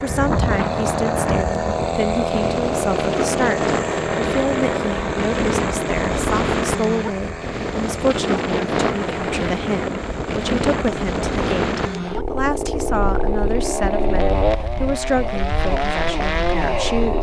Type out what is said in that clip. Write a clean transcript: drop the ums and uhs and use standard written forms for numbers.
For some time he stood staring, then he came to himself with a start. The feeling that he had no business there softly stole away, and was fortunate enough to recapture the hen, which he took with him to the gate. At last he saw another set of men who were struggling for the possession of a pair of shoes.